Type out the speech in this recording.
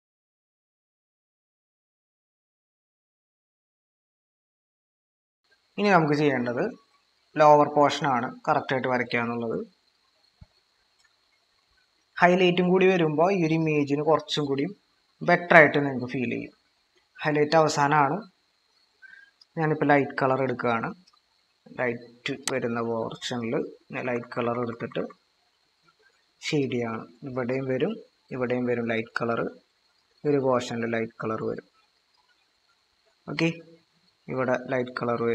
ഇനി നമുക്ക് ചെയ്യേണ്ടത് ലോവർ പോർഷനാണ് കറക്റ്റായിട്ട് വരയ്ക്കുക എന്നുള്ളത്. ഹൈലൈറ്റും കൂടി വരുമ്പോൾ ഈ ഒരു ഇമേജിന് കുറച്ചും കൂടി ബെറ്റർ ആയിട്ട് നിങ്ങൾക്ക് ഫീൽ ചെയ്യും. ഹൈലൈറ്റ് അവസാനമാണ്. ഞാനിപ്പോൾ ലൈറ്റ് കളർ എടുക്കുകയാണ്. ലൈറ്റ് വരുന്ന പോർഷനിൽ ഞാൻ ലൈറ്റ് കളർ എടുത്തിട്ട് ഷെയ്ഡ് ചെയ്യാണ്. ഇവിടെയും വരും ലൈറ്റ് കളർ. ഒരു പോർഷനിൽ ലൈറ്റ് കളർ വരും. ഓക്കെ, ഇവിടെ ലൈറ്റ് കളർ വരും.